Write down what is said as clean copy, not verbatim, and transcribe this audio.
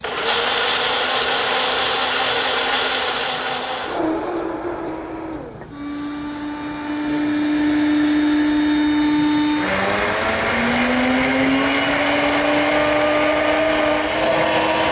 (no speech)